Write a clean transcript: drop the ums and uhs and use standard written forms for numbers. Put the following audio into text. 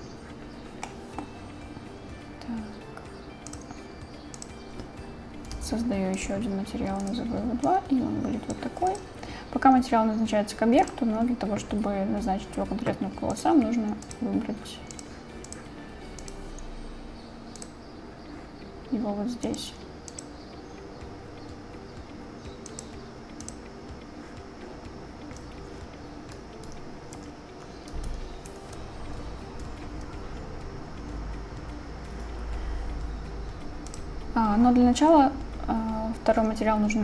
Создаю еще один материал, назову его 2, и он будет вот такой. Пока материал назначается к объекту, но для того, чтобы назначить его конкретно к волосам, нужно выбрать его вот здесь. Но для начала второй материал нужно